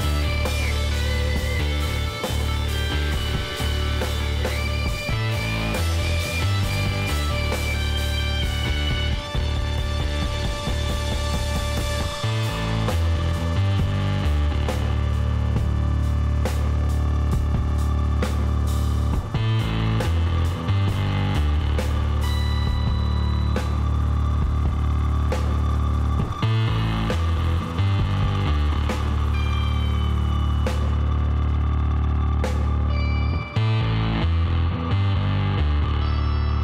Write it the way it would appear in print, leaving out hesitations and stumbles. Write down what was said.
(no speech)